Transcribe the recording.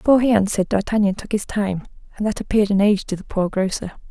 Poor Hian said D'Artagnan took his time, and that appeared an age to the poor grocer.